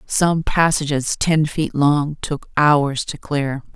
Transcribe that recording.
Some passages 10 feet long took hours to clear.